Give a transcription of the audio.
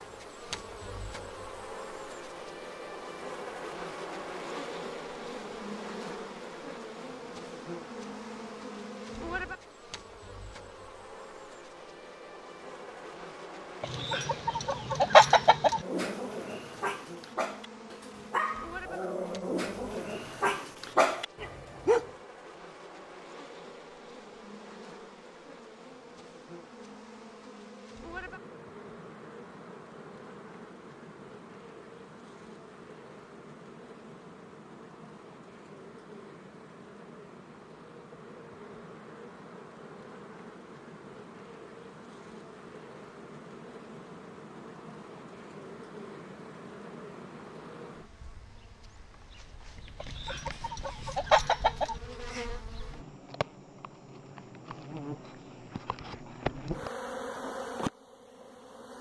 What about...